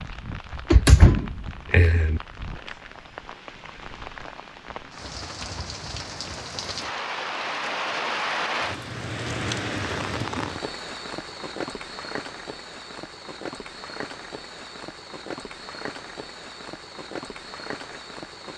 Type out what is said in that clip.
And